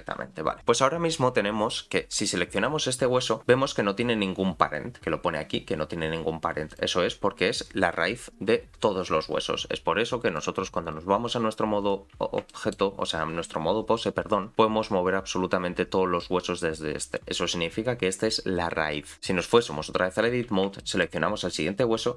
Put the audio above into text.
perfectamente, vale. Pues ahora mismo tenemos que si seleccionamos este hueso, vemos que no tiene ningún parent, que lo pone aquí, que no tiene ningún parent. Eso es porque es la raíz de todos los huesos. Es por eso que nosotros cuando nos vamos a nuestro modo objeto, o sea, nuestro modo pose, perdón, podemos mover absolutamente todos los huesos desde este. Eso significa que esta es la raíz. Si nos fuésemos otra vez al Edit Mode, seleccionamos el siguiente hueso